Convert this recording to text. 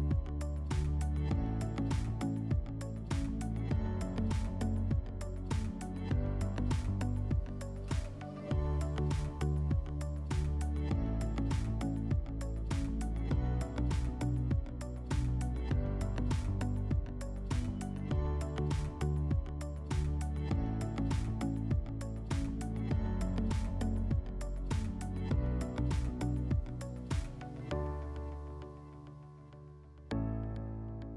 (no speech)